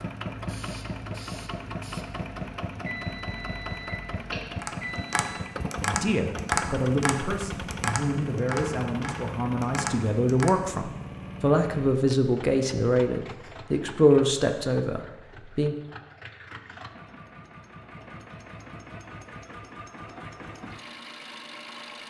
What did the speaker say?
Idea that a living person, including the various elements, will harmonize together to work from. For lack of a visible gate in the railing, the explorers stepped over, being